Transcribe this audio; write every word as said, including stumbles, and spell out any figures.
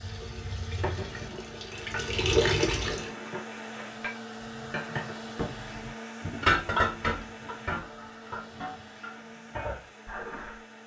(no speech)